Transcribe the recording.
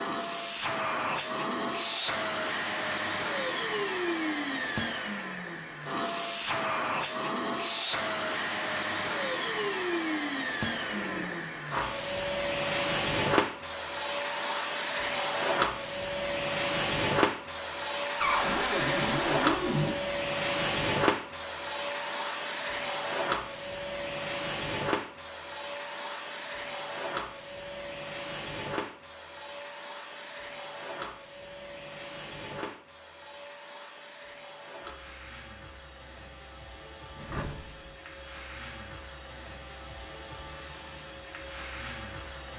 (no speech)